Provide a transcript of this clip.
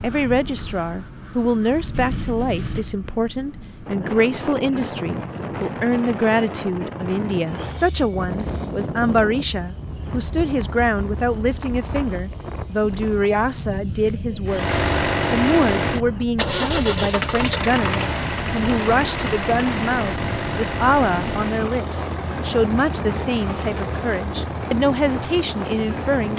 Every registrar who will nurse back to life this important and graceful industry will earn the gratitude of India. Such a one was Ambarisha, who stood his ground without lifting a finger, though Duryasa did his worst. The Moors who were being pounded by the French gunners, and who rushed to the guns' mouths with Allah on their lips, showed much the same type of courage. They had no hesitation in inferring